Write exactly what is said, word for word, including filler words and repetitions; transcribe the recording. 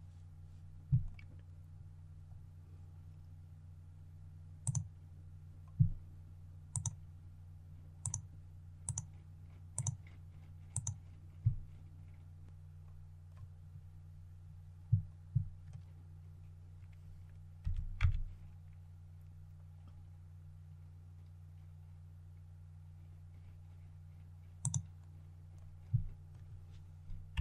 (no speech)